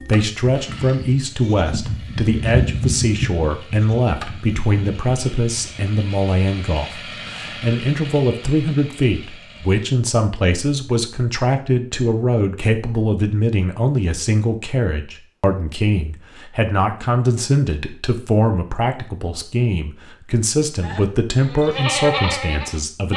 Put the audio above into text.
They stretched from east to west to the edge of the seashore and left between the precipice and the Malayan Gulf, an interval of 300 feet, which in some places was contracted to a road capable of admitting only a single carriage. Martin King had not condescended to form a practicable scheme consistent with the temper and circumstances of